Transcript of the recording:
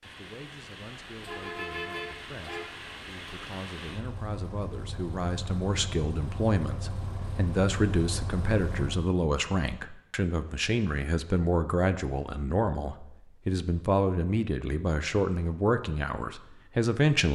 The wages of unskilled labor are not depressed, it is because of the enterprise of others who rise to more skilled employments, and thus reduce the competitors of the lowest rank. The introduction of machinery has been more gradual and normal. It has been followed immediately by a shortening of working hours, has eventually